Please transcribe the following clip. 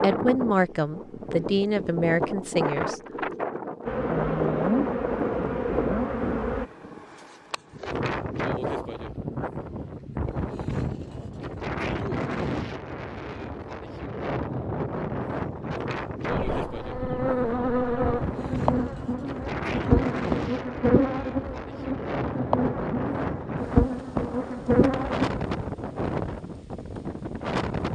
Edwin Markham, the Dean of American Singers.